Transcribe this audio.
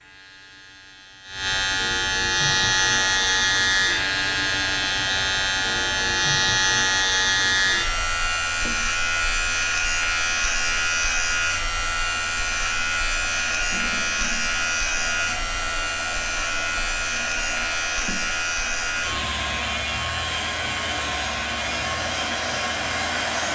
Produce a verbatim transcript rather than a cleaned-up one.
(no speech)